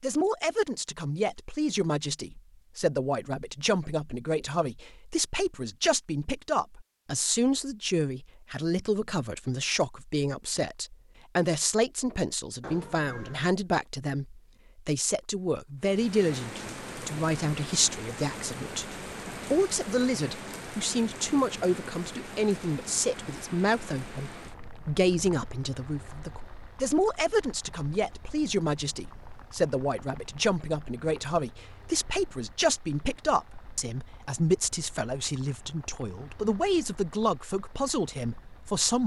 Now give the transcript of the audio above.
"There's more evidence to come yet, please your majesty," said the White Rabbit, jumping up in a great hurry. "This paper has just been picked up." As soon as the jury had a little recovered from the shock of being upset, and their slates and pencils had been found and handed back to them, they set to work very diligently to write out a history of the accident. All except the lizard, who seemed too much overcome to do anything but sit with its mouth open, gazing up into the roof of the court. "There's more evidence to come yet, please your majesty," said the White Rabbit, jumping up in a great hurry. "This paper has just been picked up." Him, as midst his fellows he lived and toiled, but the ways of the Glug folk puzzled him, for some